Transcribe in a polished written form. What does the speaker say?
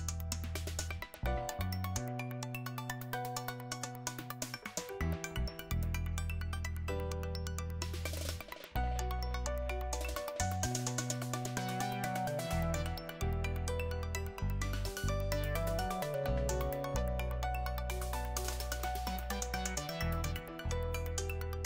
(no speech)